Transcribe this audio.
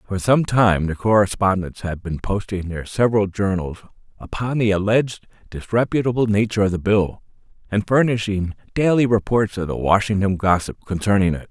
For some time, the correspondents had been posting in their several journals upon the alleged disreputable nature of the bill and furnishing daily reports of the Washington gossip concerning it.